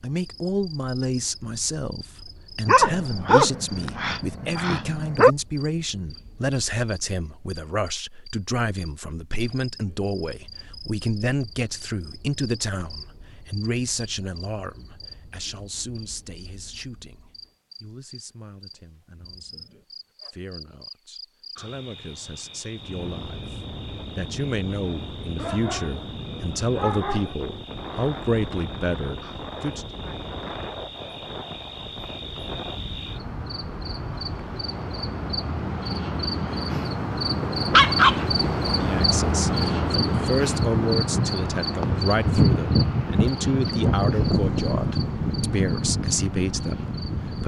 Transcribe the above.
I make all my lace myself, and Tavern visits me with every kind of inspiration. Let us have at him with a rush to drive him from the pavement and doorway. We can then get through into the town and raise such an alarm as shall soon stay his shooting. Ulysses smiled at him and answered, Fear not. Telemachus has saved your life, that you may know in the future and tell other people how greatly better good. Access from the first onwards till it had gone right through them and into the outer courtyard, spears as he bade them.